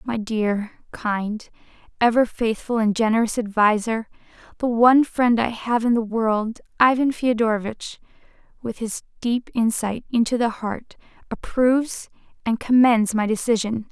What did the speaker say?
My dear, kind, ever faithful and generous advisor, the one friend I have in the world, Ivan Feodorovitch, with his deep insight into the heart, approves and commends my decision.